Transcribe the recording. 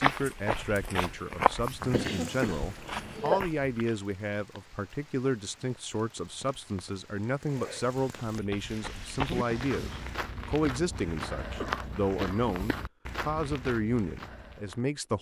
secret, abstract nature of substance in general, all the ideas we have of particular distinct sorts of substances are nothing but several combinations of simple ideas, coexisting in such, though unknown, cause of their union, as makes the